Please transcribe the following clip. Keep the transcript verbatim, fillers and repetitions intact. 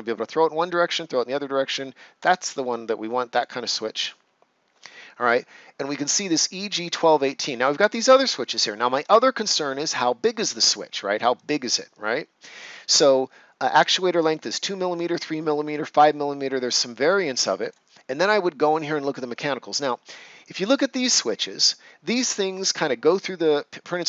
be able to throw it in one direction, throw it in the other direction. That's the one that we want, that kind of switch. All right, and we can see this E G twelve eighteen. Now we've got these other switches here. Now my other concern is how big is the switch, right? How big is it, right? So uh, actuator length is two millimeter, three millimeter, five millimeter. There's some variance of it. And then I would go in here and look at the mechanicals. Now, if you look at these switches, these things kind of go through the printed